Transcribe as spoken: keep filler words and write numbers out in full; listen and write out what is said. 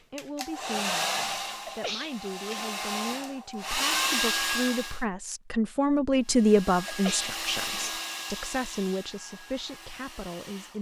It will be seen that my duty has been merely to pass the book through the press conformably to the above instructions, success in which a sufficient capital is